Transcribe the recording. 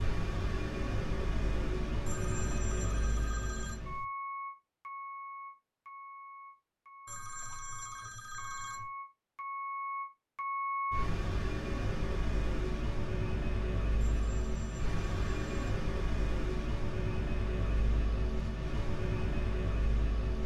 (no speech)